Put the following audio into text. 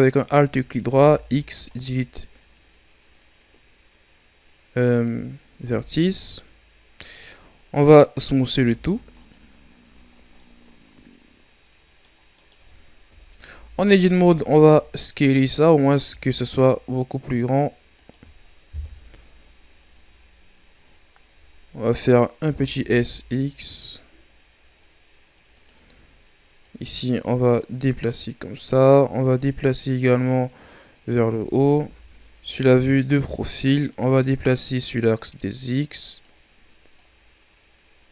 Avec un Alt et clic droit, X, digit vertice. On va smoother le tout. En edit mode, on va scaler ça, au moins que ce soit beaucoup plus grand. On va faire un petit SX. Ici, on va déplacer comme ça. On va déplacer également vers le haut. Sur la vue de profil, on va déplacer sur l'axe des X.